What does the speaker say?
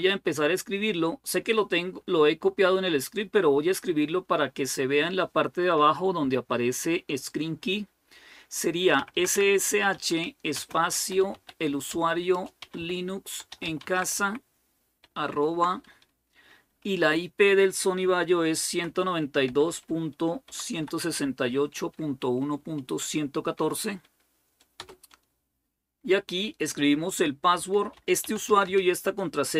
Voy a empezar a escribirlo. Sé que lo he copiado en el script, pero voy a escribirlo para que se vea en la parte de abajo donde aparece Screen Key. Sería SSH espacio el usuario Linux en casa @ y la IP del Sony Vaio es 192.168.1.114. Y aquí escribimos el password. Este usuario y esta contraseña